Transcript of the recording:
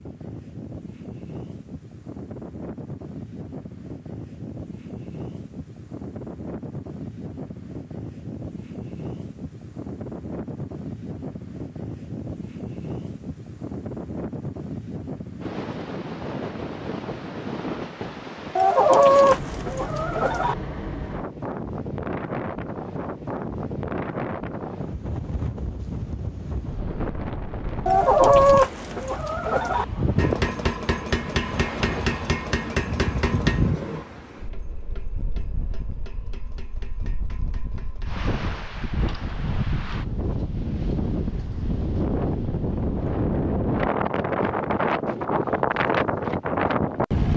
(no speech)